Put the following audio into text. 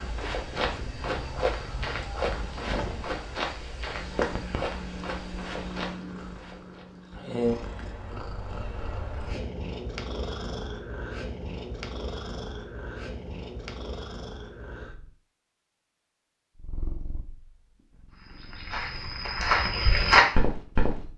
(no speech)